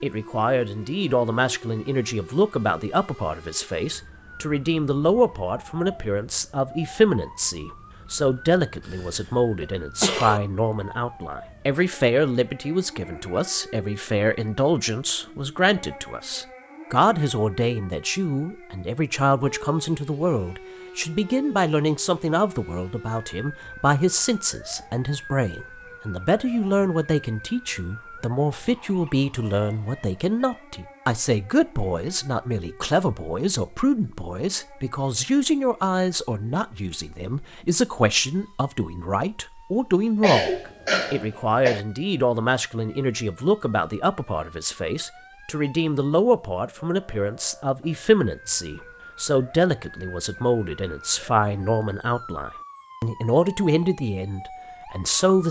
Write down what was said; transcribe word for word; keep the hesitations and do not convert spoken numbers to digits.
It required, indeed, all the masculine energy of look about the upper part of his face to redeem the lower part from an appearance of effeminacy, so delicately was it moulded in its high Norman outline. Every fair liberty was given to us; every fair indulgence was granted to us. God has ordained that you, and every child which comes into the world, should begin by learning something of the world about him by his senses and his brain. And the better you learn what they can teach you, the more fit you will be to learn what they cannot teach. I say good boys, not merely clever boys or prudent boys, because using your eyes or not using them is a question of doing right or doing wrong. It required, indeed, all the masculine energy of look about the upper part of his face to redeem the lower part from an appearance of effeminacy, so delicately was it moulded in its fine Norman outline. In order to end at the end, and sow the